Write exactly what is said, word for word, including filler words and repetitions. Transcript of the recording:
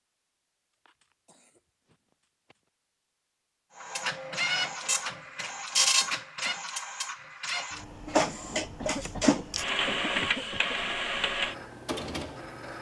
(no speech)